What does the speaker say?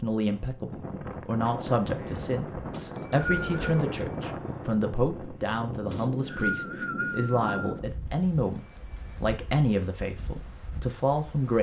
exceptionally impeccable, or not subject to sin. Every teacher in the church, from the Pope down to the humblest priest, is liable at any moment, like any of the faithful, to fall from grace